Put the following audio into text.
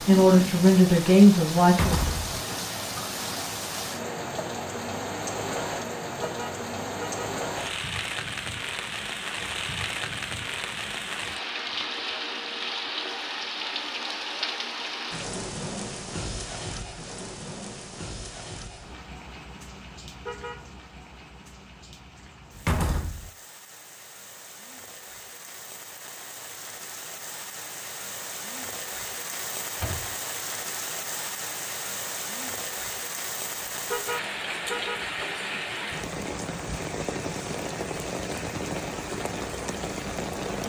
in order to render their games of life.